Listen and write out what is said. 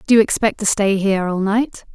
Do you expect to stay here all night?